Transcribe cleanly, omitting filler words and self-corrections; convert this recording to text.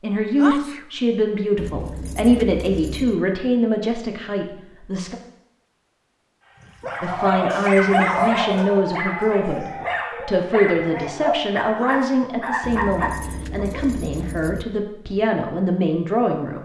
In her youth, she had been beautiful, and even at 82 retained the majestic height, the fine eyes and the Grecian nose of her girlhood. To further the deception, arising at the same moment and accompanying her to the piano in the main drawing room.